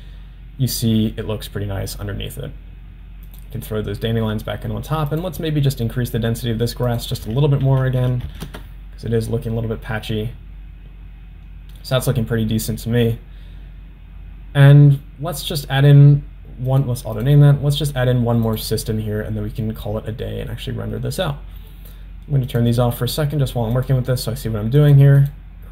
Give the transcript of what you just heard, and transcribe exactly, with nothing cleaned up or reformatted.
you see it looks pretty nice underneath it. You can throw those dandelions back in on top, and let's maybe just increase the density of this grass just a little bit more again, because it is looking a little bit patchy. So that's looking pretty decent to me. And let's just add in one, let's auto name that, let's just add in one more system here, and then we can call it a day and actually render this out. I'm going to turn these off for a second just while I'm working with this so I see what I'm doing here.